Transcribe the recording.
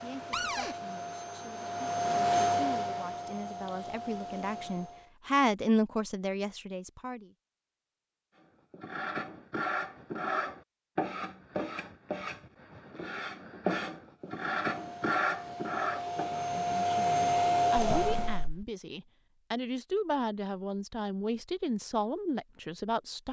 Nancy perfection, which she had continually watched in Isabella's every look and action, had, in the course of their yesterday's party, I really am busy, and it is too bad to have one's time wasted in solemn lectures about stuff